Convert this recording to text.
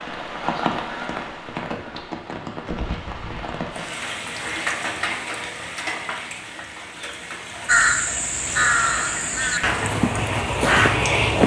(no speech)